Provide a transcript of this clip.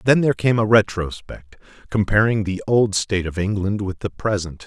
Then there came a retrospect, comparing the old state of England with the present.